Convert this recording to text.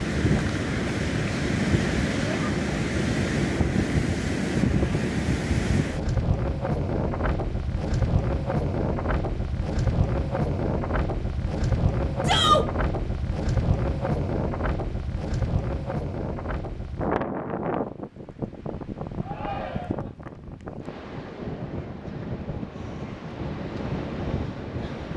(no speech)